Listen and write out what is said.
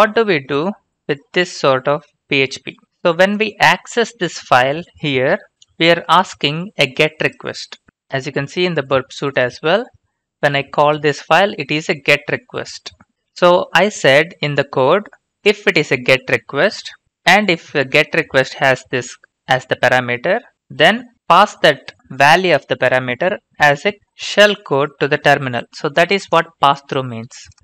What do we do with this sort of PHP? So when we access this file here, we are asking a GET request. As you can see in the burp suite as well, when I call this file, it is a GET request. So I said in the code, if it is a GET request and if the GET request has this as the parameter, then pass that value of the parameter as a shell code to the terminal. So that is what pass-through means.